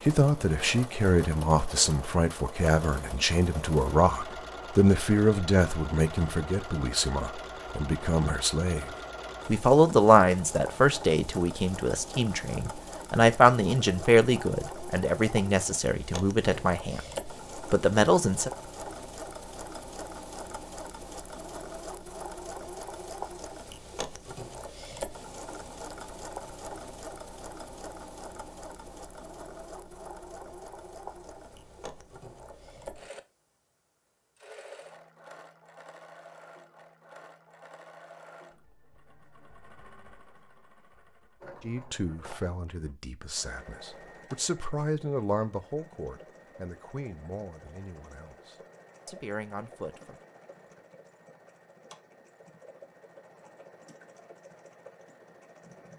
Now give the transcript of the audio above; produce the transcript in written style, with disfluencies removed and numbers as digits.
He thought that if she carried him off to some frightful cavern and chained him to a rock, then the fear of death would make him forget Bellissima and become her slave. We followed the lines that first day till we came to a steam train, and I found the engine fairly good and everything necessary to move it at my hand. But the metals and He too fell into the deepest sadness, which surprised and alarmed the whole court and the queen more than anyone else. Disappearing on foot from